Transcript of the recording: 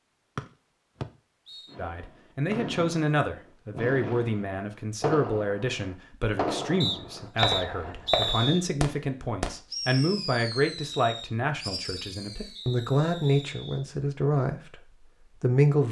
died, and they had chosen another, a very worthy man of considerable erudition, but of extreme views, as I heard, upon insignificant points, and moved by a great dislike to national churches and episcopal. From the glad nature whence it is derived, the mingled